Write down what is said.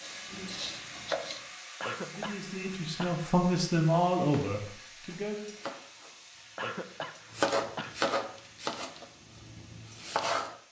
Then you just need to fungus them all over to get.